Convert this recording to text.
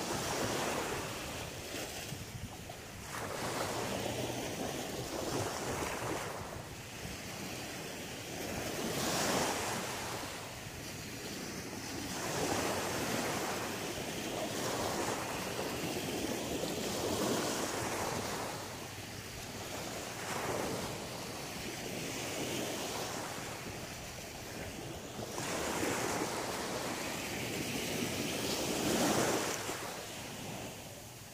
(no speech)